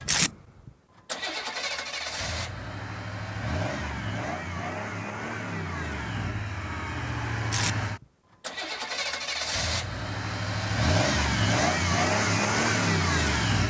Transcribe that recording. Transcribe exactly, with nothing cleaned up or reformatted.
(no speech)